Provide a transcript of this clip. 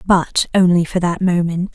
but only for that moment.